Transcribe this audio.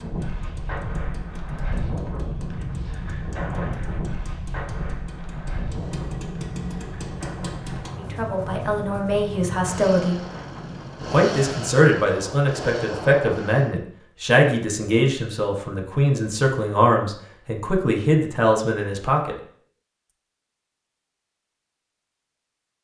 Trouble by Eleanor Mayhew's hostility. Quite disconcerted by this unexpected effect of the magnet, Shaggy disengaged himself from the Queen's encircling arms and quickly hid the talisman in his pocket.